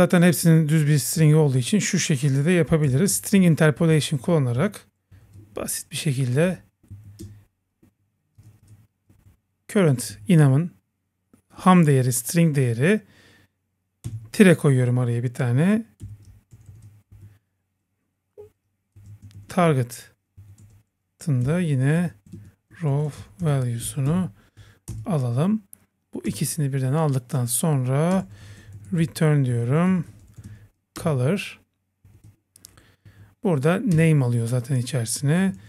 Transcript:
Zaten hepsinin düz bir string olduğu için şu şekilde de yapabiliriz. String interpolation kullanarak basit bir şekilde current enum'ın ham değeri, string değeri, tire koyuyorum araya bir tane. Target'ın da yine row value'sunu alalım. Bu ikisini birden aldıktan sonra return diyorum. Color. Burada name alıyor zaten içerisine.